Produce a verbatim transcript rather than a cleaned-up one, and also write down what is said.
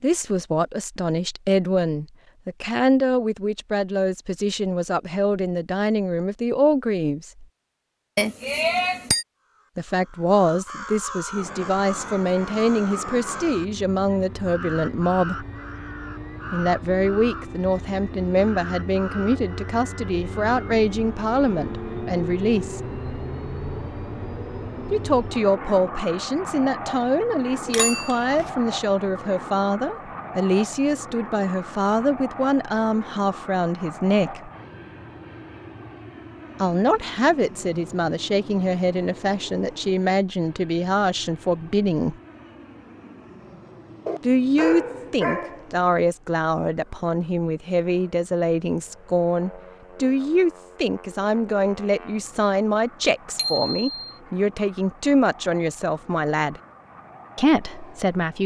This was what astonished Edwin, the candour with which Bradlaugh's position was upheld in the dining room of the Orgreaves. The fact was that this was his device for maintaining his prestige among the turbulent mob. In that very week, the Northampton member had been committed to custody for outraging Parliament and released. "You talk to your poor patients in that tone?" Alicia inquired from the shoulder of her father. Alicia stood by her father with one arm half round his neck. "I'll not have it," said his mother, shaking her head in a fashion that she imagined to be harsh and forbidding. "Do you think," Darius glowered upon him with heavy, desolating scorn, "do you think as I'm going to let you sign my cheques for me? You're taking too much on yourself, my lad." "Can't," said Matthew.